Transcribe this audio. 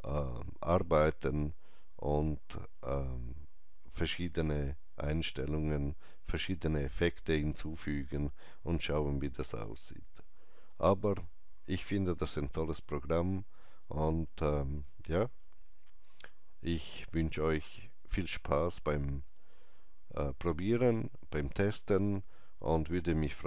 arbeiten und verschiedene Einstellungen, verschiedene Effekte hinzufügen und schauen, wie das aussieht. Aber ich finde das ein tolles Programm und ja, ich wünsche euch viel Spaß beim Probieren, beim Testen und würde mich freuen,